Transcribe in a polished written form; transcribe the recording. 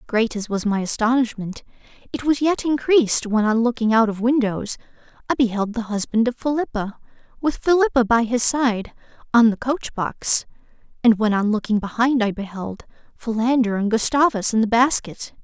Great as was my astonishment, it was yet increased when, on looking out of windows, I beheld the husband of Philippa, with Philippa by his side, on the coach-box, and when on looking behind I beheld Philander and Gustavus in the basket.